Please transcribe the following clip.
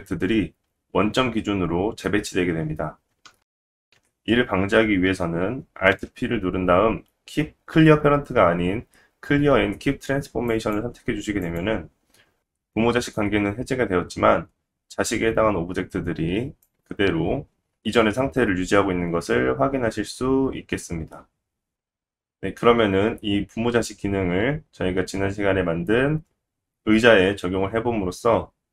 프로젝트들이 원점 기준으로 재배치되게 됩니다. 이를 방지하기 위해서는 Alt-P를 누른 다음 Keep Clear Parent가 아닌 Clear and Keep Transformation을 선택해 주시게 되면은 부모-자식 관계는 해제가 되었지만 자식에 해당하는 오브젝트들이 그대로 이전의 상태를 유지하고 있는 것을 확인하실 수 있겠습니다. 네, 그러면은 이 부모-자식 기능을 저희가 지난 시간에 만든 의자에 적용을 해봄으로써